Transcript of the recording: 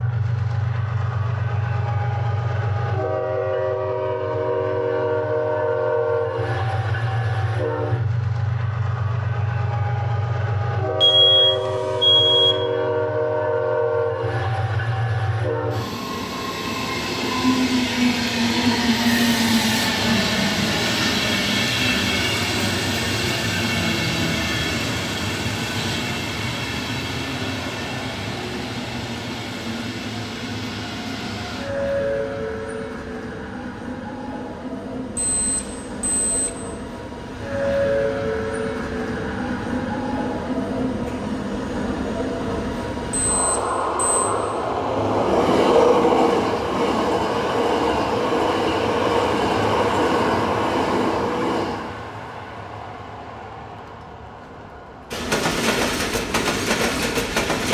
(no speech)